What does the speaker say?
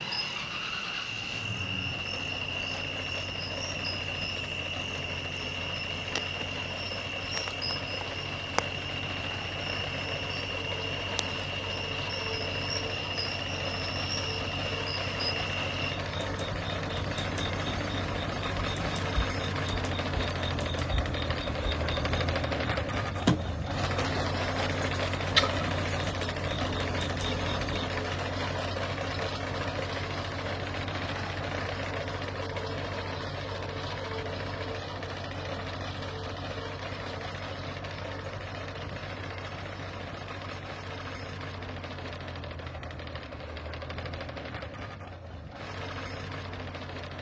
(no speech)